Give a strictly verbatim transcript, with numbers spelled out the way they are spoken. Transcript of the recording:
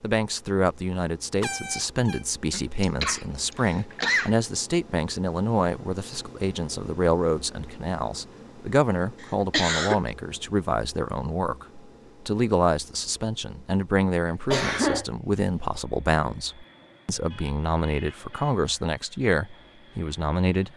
The banks throughout the United States had suspended specie payments in the spring, and as the state banks in Illinois were the fiscal agents of the railroads and canals, the governor called upon the lawmakers to revise their own work, to legalize the suspension, and to bring their improvement system within possible bounds. Of being nominated for Congress the next year, he was nominated